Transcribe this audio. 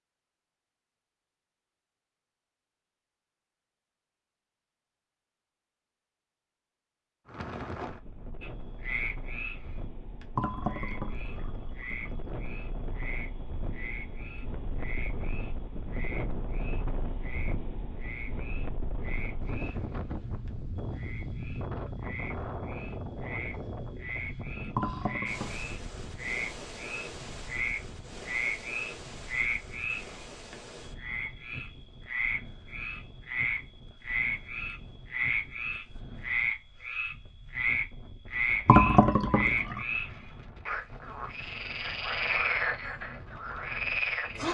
(no speech)